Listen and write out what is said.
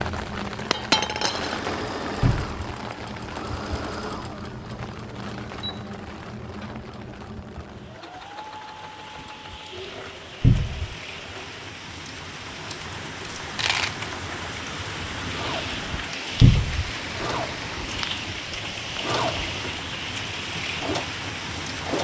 (no speech)